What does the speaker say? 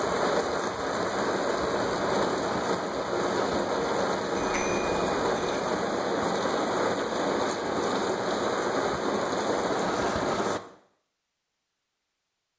(no speech)